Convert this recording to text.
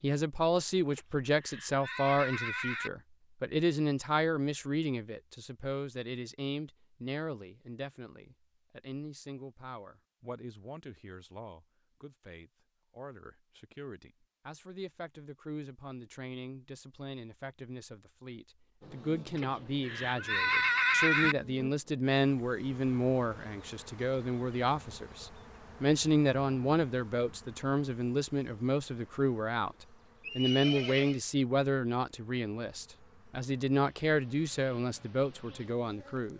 He has a policy which projects itself far into the future, but it is an entire misreading of it to suppose that it is aimed narrowly and definitely at any single power. What is wanted here is law, good faith, order, security. As for the effect of the crews upon the training, discipline, and effectiveness of the fleet, the good cannot be exaggerated. It assured me that the enlisted men were even more anxious to go than were the officers, mentioning that on one of their boats the terms of enlistment of most of the crew were out, and the men were waiting to see whether or not to re-enlist, as they did not care to do so unless the boats were to go on the cruise.